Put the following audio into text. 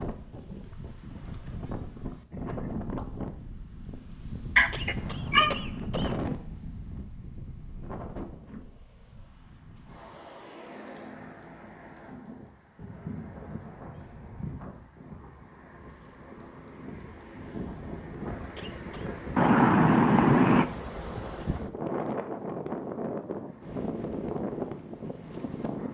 (no speech)